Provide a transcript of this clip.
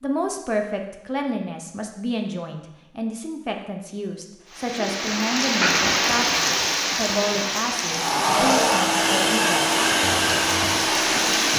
The most perfect cleanliness must be enjoined, and disinfectants used, such as permanganate of potassium, carbolic acid,